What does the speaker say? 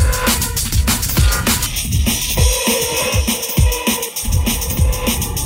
(no speech)